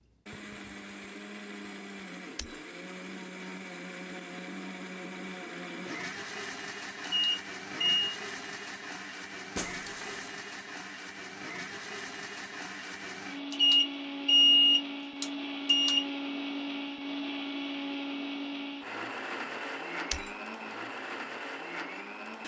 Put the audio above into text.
(no speech)